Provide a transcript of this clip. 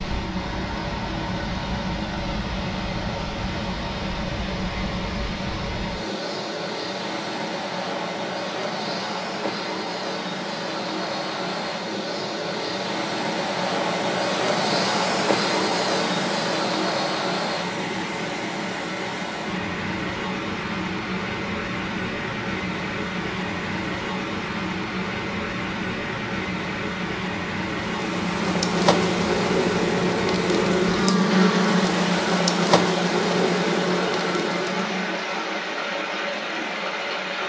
(no speech)